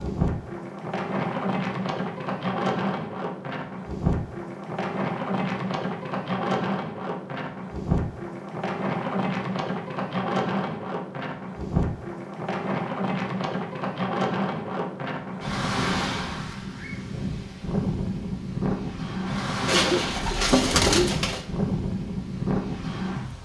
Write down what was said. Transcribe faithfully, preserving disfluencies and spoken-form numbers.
(no speech)